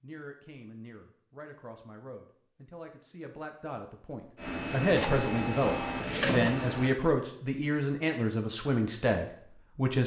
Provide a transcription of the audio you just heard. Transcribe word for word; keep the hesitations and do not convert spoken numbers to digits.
Nearer it came and nearer, right across my road, until I could see a black dot at the point. A head presently developed. Then, as we approached, the ears and antlers of a swimming stag, which, as